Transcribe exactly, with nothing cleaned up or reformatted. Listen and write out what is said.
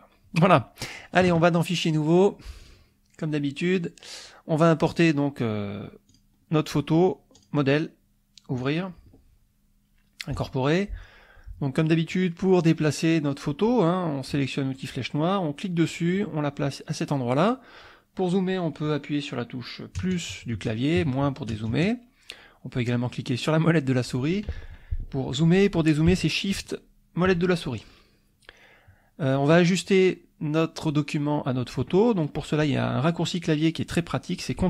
Voilà. Allez, on va dans Fichier nouveau. Comme d'habitude. On va importer donc euh, notre photo, modèle, ouvrir, incorporer. Donc comme d'habitude, pour déplacer notre photo, hein, on sélectionne l'outil flèche noire, on clique dessus, on la place à cet endroit-là. Pour zoomer, on peut appuyer sur la touche plus du clavier, moins pour dézoomer. On peut également cliquer sur la molette de la souris. Pour zoomer, pour dézoomer, c'est Shift, molette de la souris. Euh, on va ajuster notre document à notre photo. Donc pour cela, il y a un raccourci clavier qui est très pratique, c'est